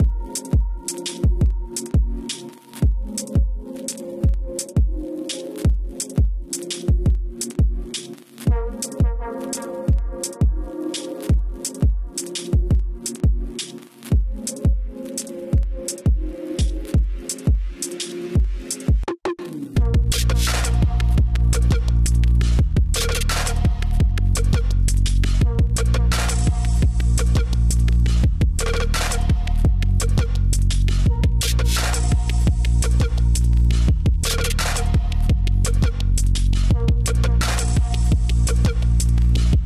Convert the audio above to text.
(no speech)